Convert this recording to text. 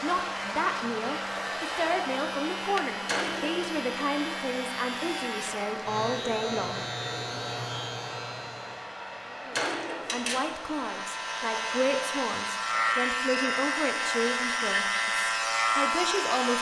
Not that meal. The third meal from the corner. These were the kind of things Aunt Izzy was saying all day long. And white clouds, like great swans, went floating over it to and fro. My bushes almost